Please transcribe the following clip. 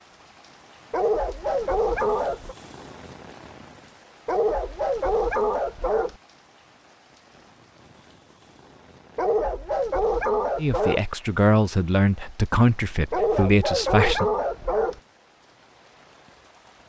Many of the extra girls had learned to counterfeit the latest fashion.